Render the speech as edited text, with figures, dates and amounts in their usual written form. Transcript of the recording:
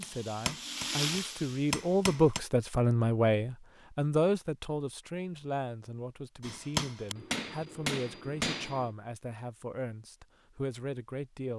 said I used to read all the books that fell in my way, and those that told of strange lands and what was to be seen in them had for me as great a charm as they have for Ernst, who has read a great deal